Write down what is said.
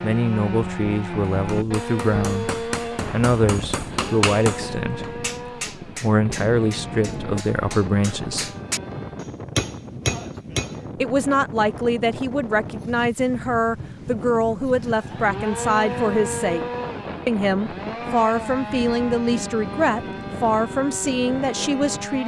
Many noble trees were leveled with the ground, and others, to a wide extent, were entirely stripped of their upper branches. It was not likely that he would recognize in her the girl who had left Brackenside for his sake. Him, far from feeling the least regret, far from seeing that she was treated